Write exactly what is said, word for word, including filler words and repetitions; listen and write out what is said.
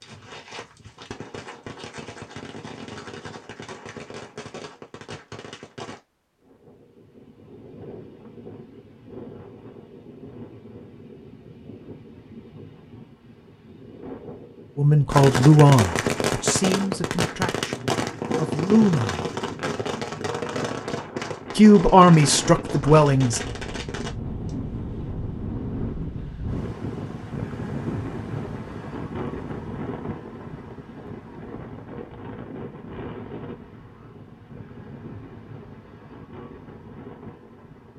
Woman called Luan, which seems a contraction of Luna. Cube armies struck the dwellings.